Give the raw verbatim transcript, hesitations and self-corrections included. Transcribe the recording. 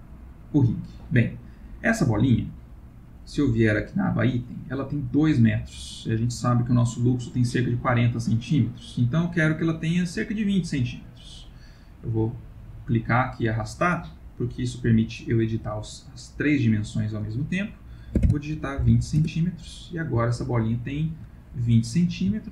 o rig. Bem, essa bolinha, se eu vier aqui na aba item, ela tem dois metros. E a gente sabe que o nosso luxo tem cerca de quarenta centímetros. Então eu quero que ela tenha cerca de vinte centímetros. Eu vou clicar aqui e arrastar, porque isso permite eu editar os, as três dimensões ao mesmo tempo. Vou digitar vinte centímetros e agora essa bolinha tem vinte centímetros.